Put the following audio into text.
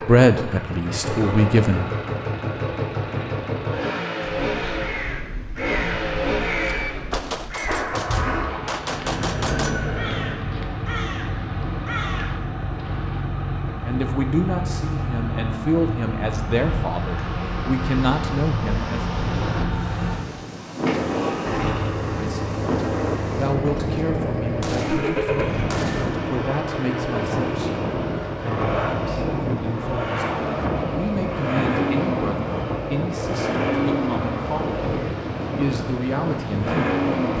Bread, at least, will be given. And if we do not see him and feel him as their Father, we cannot know him as Thou wilt care for me with thy perfect faith, for that makes my sense. And perhaps we may command any brother, any sister to become a follower. Is the reality in them?